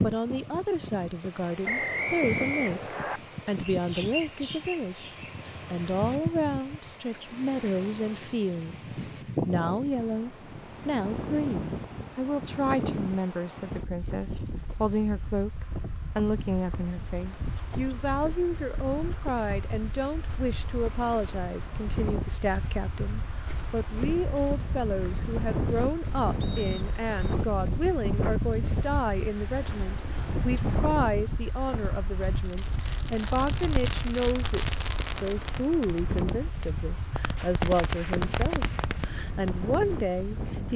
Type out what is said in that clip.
but on the other side of the garden there is a lake, and beyond the lake is a village, and all around stretch meadows and fields, now yellow, now green." "I will try to remember," said the Princess, holding her cloak and looking up in her face. "You value your own pride and don't wish to apologize," continued the staff captain, "but we old fellows who have grown up in and, God willing, are going to die in the regiment, we prize the honor of the regiment, and Bogdánich knows it," so fully convinced of this, as Walter himself, "and one day he